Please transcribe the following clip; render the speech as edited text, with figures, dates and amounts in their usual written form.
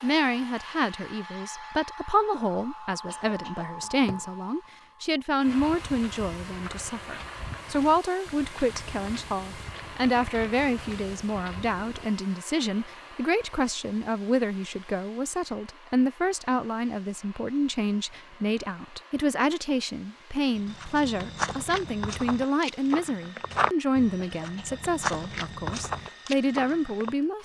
Mary had had her evils, but upon the whole, as was evident by her staying so long, she had found more to enjoy than to suffer. Sir Walter would quit Kellynch Hall, and after a very few days more of doubt and indecision, the great question of whither he should go was settled, and the first outline of this important change made out. It was agitation, pain, pleasure, a something between delight and misery. And joined them again, successful, of course. Lady Dalrymple would be most